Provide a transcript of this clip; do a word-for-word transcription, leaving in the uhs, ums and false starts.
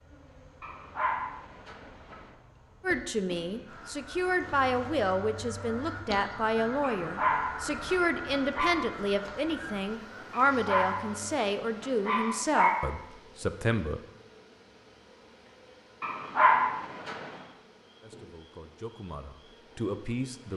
To me, secured by a will which has been looked at by a lawyer, secured independently of anything Armadale can say or do himself. September. Festival called Jokumara to appease the